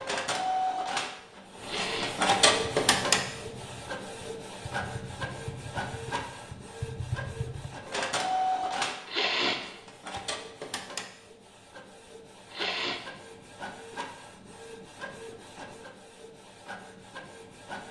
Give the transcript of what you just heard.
(no speech)